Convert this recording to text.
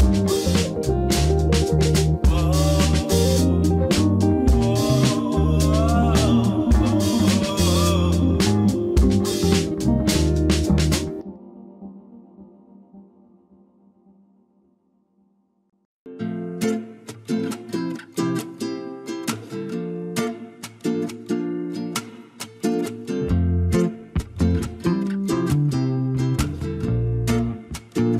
(no speech)